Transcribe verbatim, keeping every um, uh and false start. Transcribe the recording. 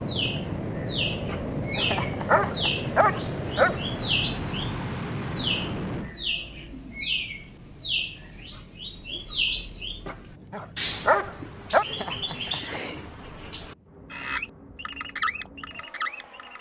(no speech)